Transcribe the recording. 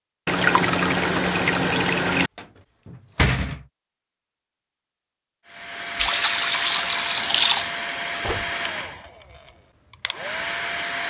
(no speech)